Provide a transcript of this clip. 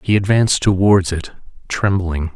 He advanced towards it, trembling.